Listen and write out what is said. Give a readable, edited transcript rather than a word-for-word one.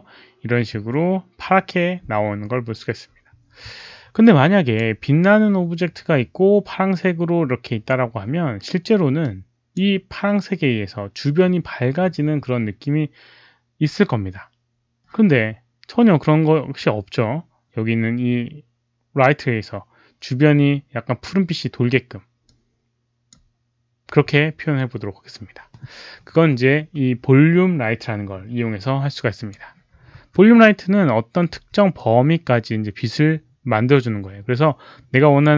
이런 식으로 파랗게 나오는 걸 볼 수가 있습니다. 근데 만약에 빛나는 오브젝트가 있고 파란색으로 이렇게 있다라고 하면 실제로는 이 파란색에 의해서 주변이 밝아지는 그런 느낌이 있을 겁니다. 근데 전혀 그런 것이 없죠. 여기 있는 이 라이트에 의해서 주변이 약간 푸른빛이 돌게끔 그렇게 표현해 보도록 하겠습니다. 그건 이제 이 볼륨 라이트라는 걸 이용해서 할 수가 있습니다. 볼륨 라이트는 어떤 특정 범위까지 이제 빛을 만들어주는 거예요. 그래서 내가 원하는